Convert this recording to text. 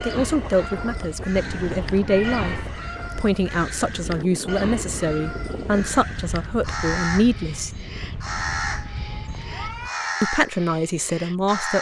They also dealt with matters connected with everyday life, pointing out such as are useful and necessary, and such as are hurtful and needless. To patronise, he said, a master